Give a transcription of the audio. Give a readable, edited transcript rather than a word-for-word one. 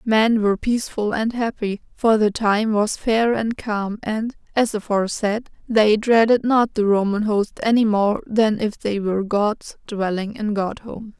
Men were peaceful and happy, for the time was fair and calm, and, as aforesaid, they dreaded not the Roman host any more than if they were gods dwelling in Godhome.